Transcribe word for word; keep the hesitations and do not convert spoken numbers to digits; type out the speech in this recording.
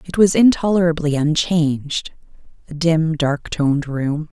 It was intolerably unchanged. A dim, dark-toned room,